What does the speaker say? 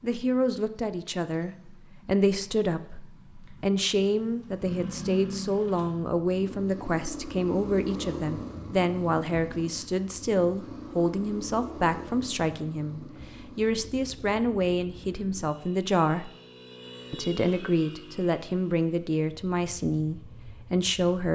The heroes looked at each other, and they stood up, and shame that they had stayed so long away from the quest came over each of them. Then, while Heracles stood still, holding himself back from striking him, Eurystheus ran away and hid himself in the jar, and agreed to let him bring the deer to Mycenae and show her